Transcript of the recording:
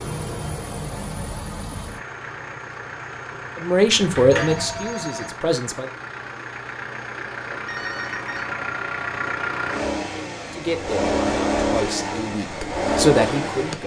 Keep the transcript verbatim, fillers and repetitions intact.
admiration for it and excuses its presence by to get there twice a week so that he couldn't go.